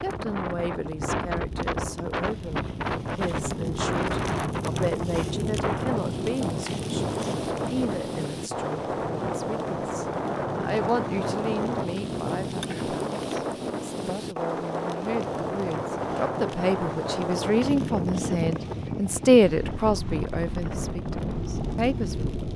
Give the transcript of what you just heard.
Captain Waverley's character is so open. He is, in short, of that nature that it cannot be misconstrued, either in its strength or its weakness. I want you to lend me £500. Mr. Butterworth heard the words, dropped the paper which he was reading from his hand, and stared at Crosby over his spectacles. Papers